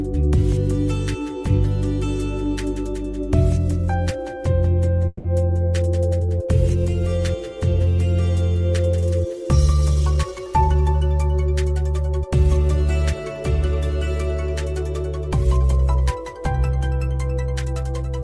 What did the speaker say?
(no speech)